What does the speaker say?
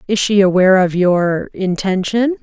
Is she aware of your intention?